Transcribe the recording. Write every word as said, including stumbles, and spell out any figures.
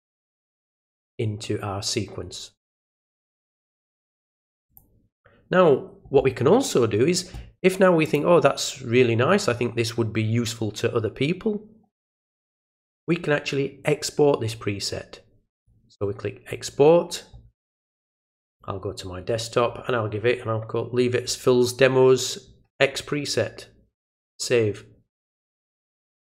into our sequence. Now, what we can also do is, if now we think, oh, that's really nice, I think this would be useful to other people, we can actually export this preset. So we click export. I'll go to my desktop and I'll give it, and I'll call, leave it as Phil's Demos X preset. Save.